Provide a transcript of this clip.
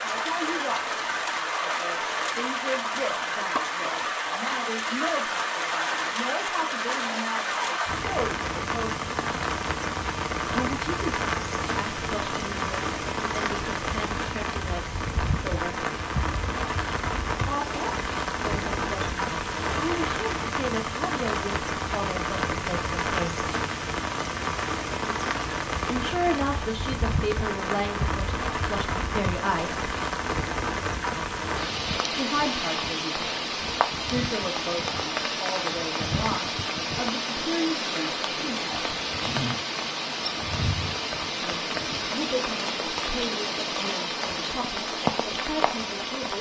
好消息说，things are this bad today. Now there's no possibility. No possibility now that I chose the potion. How would you do that? Asked Fluffy and Mother, and then Mrs. Hen turned to Ned. The rest is history. Also, said Fluffy, I'm ashamed to say that Toddy would follow what the postman says. And sure enough, the sheet of paper was lying before Fluffy's very eyes. The hard part was easy. Since there were potions all the way along of the peculiar scent of insects. With it, pages of green and chocolate, the parchment was